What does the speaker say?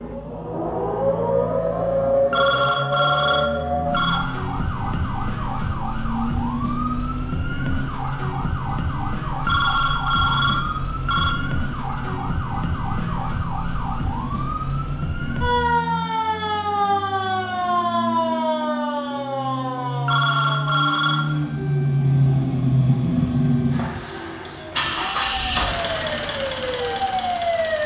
(no speech)